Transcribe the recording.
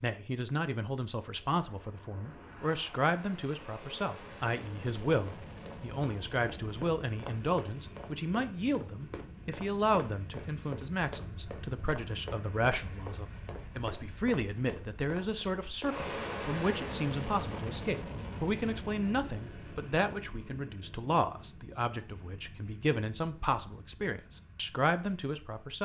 Nay, he does not even hold himself responsible for the former, or ascribe them to his proper self, i.e. his will. He only ascribes to his will any indulgence which he might yield them if he allowed them to influence his maxims to the prejudice of the rational laws of it. It must be freely admitted that there is a sort of circle from which it seems impossible to escape, for we can explain nothing but that which we can reduce to laws, the object of which can be given in some possible experience, ascribe them to his proper self.